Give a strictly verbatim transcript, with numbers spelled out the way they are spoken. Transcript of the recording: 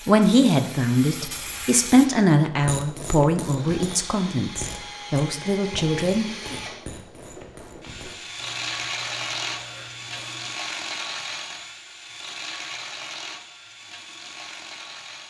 When he had found it, he spent another hour poring over its contents. Those little children.